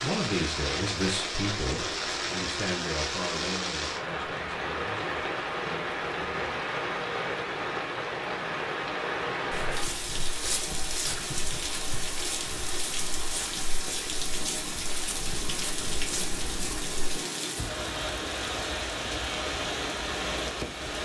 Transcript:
One of these days, this people understand they are far away.